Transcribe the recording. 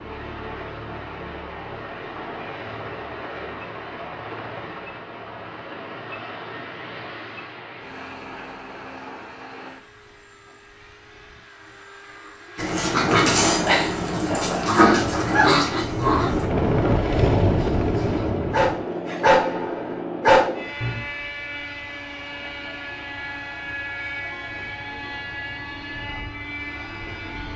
(no speech)